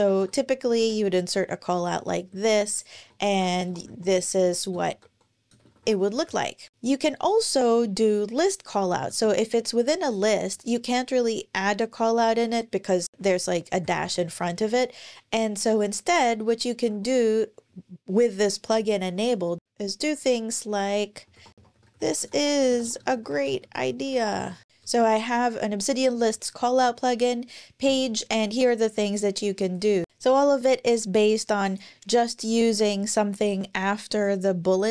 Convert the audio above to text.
So typically you would insert a call out like this, and this is what it would look like. You can also do list call out. So if it's within a list, you can't really add a call out in it because there's like a dash in front of it. And so instead, what you can do with this plugin enabled is do things like, this is a great idea. So I have an Obsidian Lists callout plugin page, and here are the things that you can do. So all of it is based on just using something after the bullet